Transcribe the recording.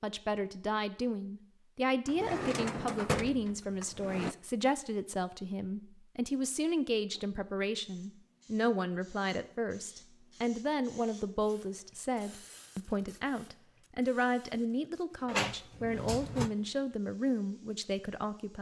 much better to die doing. The idea of giving public readings from his stories suggested itself to him, and he was soon engaged in preparation. No one replied at first, and then one of the boldest said, and pointed out, and arrived at a neat little cottage where an old woman showed them a room which they could occupy.